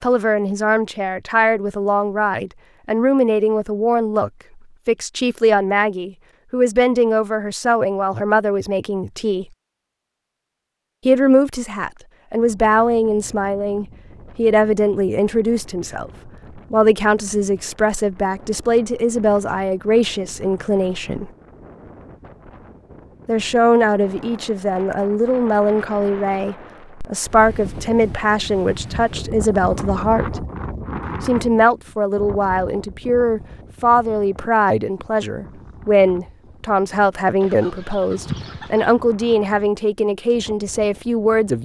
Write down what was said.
Tulliver in his armchair, tired with a long ride, and ruminating with a worn look, fixed chiefly on Maggie, who was bending over her sewing while her mother was making tea. He had removed his hat, and was bowing and smiling. He had evidently introduced himself, while the Countess's expressive back displayed to Isabel's eye a gracious inclination. There shone out of each of them a little melancholy ray, a spark of timid passion which touched Isabel to the heart, seemed to melt for a little while into pure fatherly pride and pleasure, when, Tom's health having been proposed, and Uncle Dean having taken occasion to say a few words of